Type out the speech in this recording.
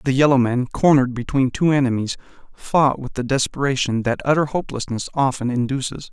The yellow men, cornered between two enemies, fought with the desperation that utter hopelessness often induces.